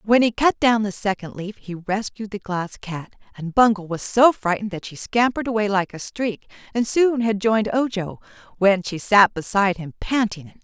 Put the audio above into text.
When he cut down the second leaf, he rescued the glass cat, and Bungle was so frightened that she scampered away like a streak, and soon had joined Ojo, when she sat beside him, panting and